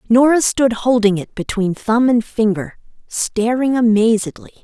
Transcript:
Nora stood holding it between thumb and finger, staring amazedly.